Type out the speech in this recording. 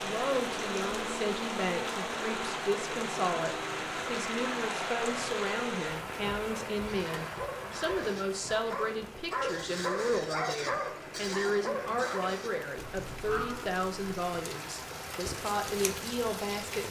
Woe to young sedgy bank who creeps disconsolate. His numerous foes surround him, hounds and men. Some of the most celebrated pictures in the world are there, and there is an art library of 30,000 volumes. His pot in an eel basket